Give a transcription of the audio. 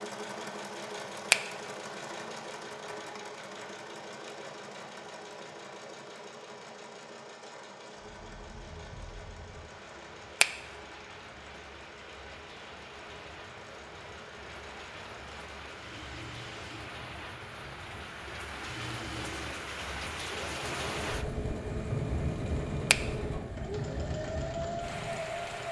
(no speech)